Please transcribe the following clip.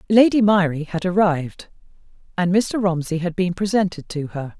Lady Myrie had arrived, and Mr. Romsey had been presented to her.